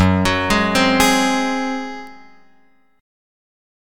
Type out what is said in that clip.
(no speech)